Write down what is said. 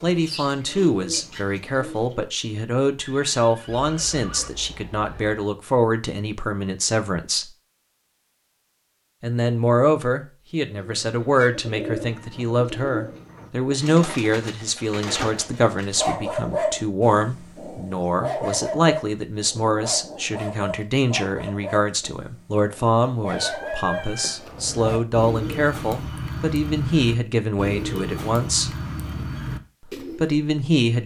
Lady Fawn, too, was very careful, but she had owed to herself long since that she could not bear to look forward to any permanent severance. And then, moreover, he had never said a word to make her think that he loved her. There was no fear that his feelings towards the governess would become too warm, nor was it likely that Miss Morris should encounter danger in regards to him. Lord Fawn was pompous, slow, dull, and careful, but even he had given way to it at once.